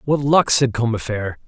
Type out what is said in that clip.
What luck, said Combeferre.